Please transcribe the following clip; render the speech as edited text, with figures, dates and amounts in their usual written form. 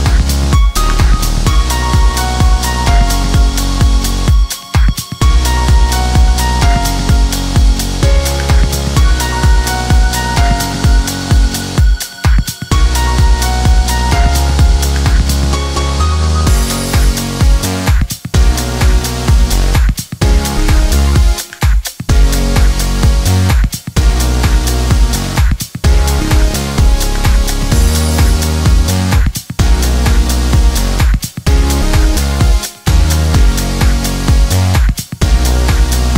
(no speech)